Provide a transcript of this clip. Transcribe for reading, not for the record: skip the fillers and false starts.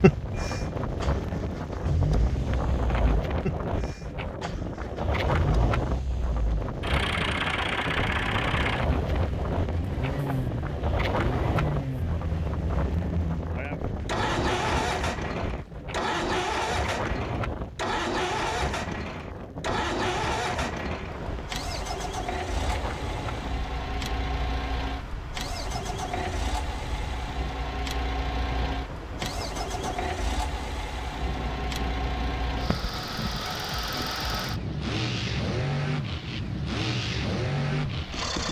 (no speech)